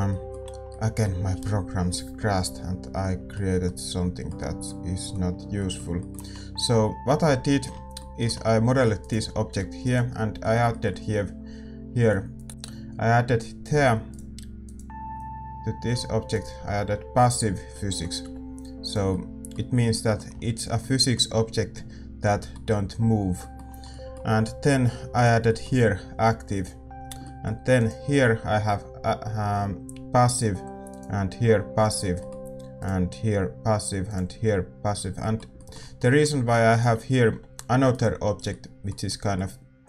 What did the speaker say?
Again, my programs crashed and I created something that is not useful. So what I did is I modeled this object here and I added I added there to this object I added passive physics. So it means that it's a physics object that don't move. And then I added here active, and then here I have passive, and here passive, and here passive, and here passive. And the reason why I have here another object which is kind of